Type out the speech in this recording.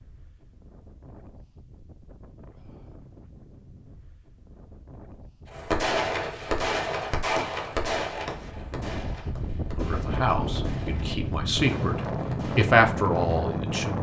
Over at the house, you'd keep my secret. If after all it should